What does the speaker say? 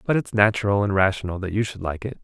but it's natural and rational that you should like it.